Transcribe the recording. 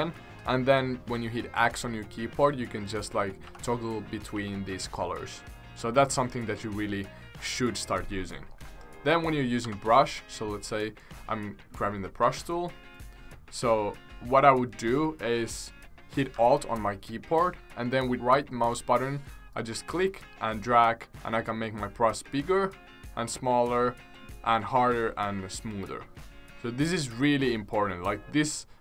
and then when you hit X on your keyboard, you can just like toggle between these colors. So that's something that you really should start using. Then when you're using brush, so let's say I'm grabbing the brush tool. So what I would do is hit Alt on my keyboard, and then with right mouse button, I just click and drag, and I can make my brush bigger and smaller and harder and smoother. So this is really important. Like this